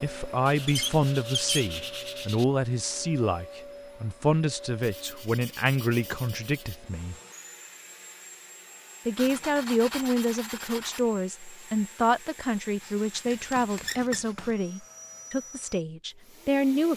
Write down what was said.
If I be fond of the sea, and all that is sea-like, and fondest of it when it angrily contradicteth me. They gazed out of the open windows of the coach doors, and thought the country through which they travelled ever so pretty. Took the stage. Their new